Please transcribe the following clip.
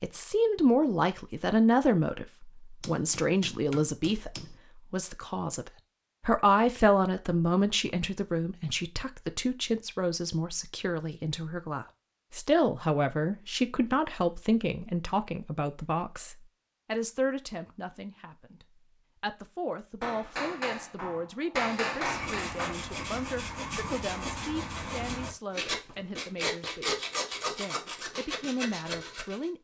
it seemed more likely that another motive, one strangely Elizabethan, was the cause of it. Her eye fell on it the moment she entered the room, and she tucked the 2 chintz roses more securely into her glove. Still, however, she could not help thinking and talking about the box. At his 3rd attempt, nothing happened. At the 4th, the ball flew against the boards, rebounded briskly again into the bunker, trickled down the steep, sandy slope, and hit the Major's boot. Then, it became a matter of thrilling